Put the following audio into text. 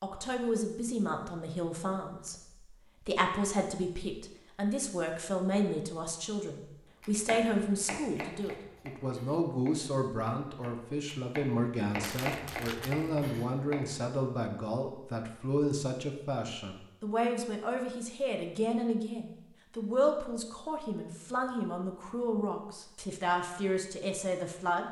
October was a busy month on the hill farms. The apples had to be picked, and this work fell mainly to us children. We stayed home from school to do it. It was no goose or brant or fish-loving merganser or inland-wandering saddleback gull that flew in such a fashion. The waves went over his head again and again. The whirlpools caught him and flung him on the cruel rocks. Clift Arch fearest to essay the flood,